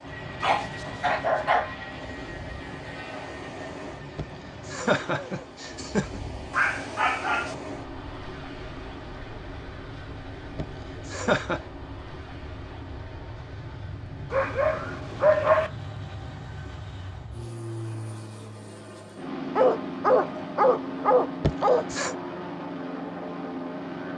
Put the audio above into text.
(no speech)